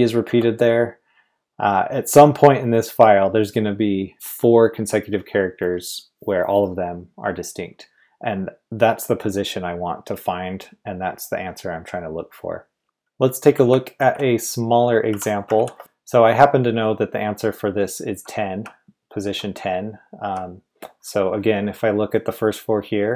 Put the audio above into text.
is repeated there. At some point in this file, there's going to be 4 consecutive characters where all of them are distinct. And that's the position I want to find, and that's the answer I'm trying to look for. Let's take a look at a smaller example. So I happen to know that the answer for this is 10, position 10. So again, if I look at the first 4 here,